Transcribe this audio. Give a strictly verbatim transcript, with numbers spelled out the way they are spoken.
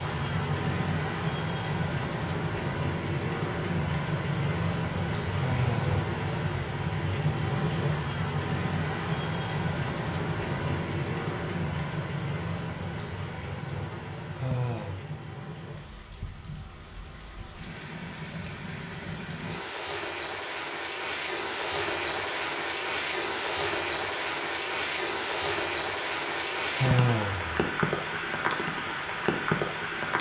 (no speech)